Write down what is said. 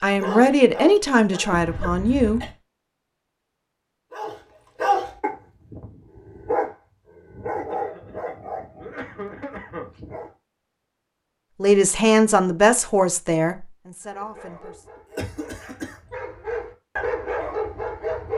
I am ready at any time to try it upon you. Laid his hands on the best horse there and set off in pursuit.